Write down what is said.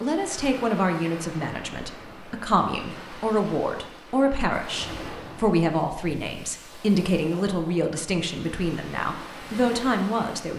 Let us take one of our units of management, a commune, or a ward, or a parish, for we have all three names, indicating little real distinction between them now, though time was there